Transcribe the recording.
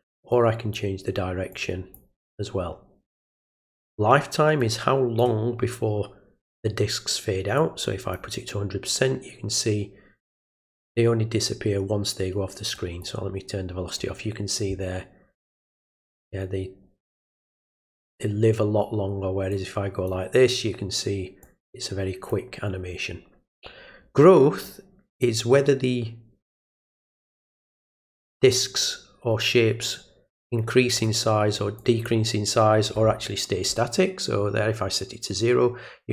or I can change the direction as well. Lifetime is how long before the discs fade out. So if I put it to 100%, you can see they only disappear once they go off the screen. So let me turn the velocity off. You can see there, yeah, they live a lot longer, whereas if I go like this, you can see it's a very quick animation. Growth is whether the discs or shapes increase in size or decrease in size or actually stay static. So there, if I set it to 0, you